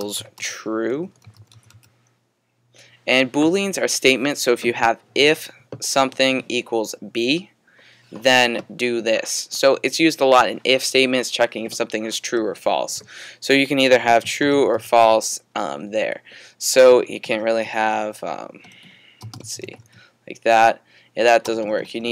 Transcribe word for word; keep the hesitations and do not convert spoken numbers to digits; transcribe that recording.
equals true. And Booleans are statements, so if you have if something equals B, then do this. So it's used a lot in if statements, checking if something is true or false. So you can either have true or false um, there. So you can't really have, um, let's see, like that. Yeah, that doesn't work. You need